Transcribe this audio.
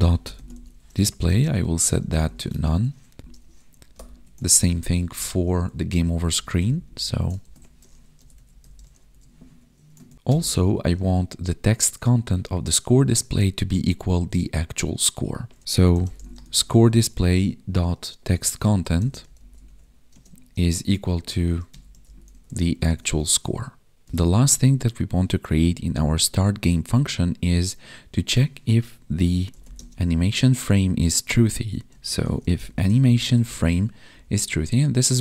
dot display, I will set that to none. The same thing for the game over screen. So also I want the text content of the score display to be equal the actual score. So score display dot text content is equal to the actual score. The last thing that we want to create in our start game function is to check if the animation frame is truthy. So if animation frame is truthy, and this is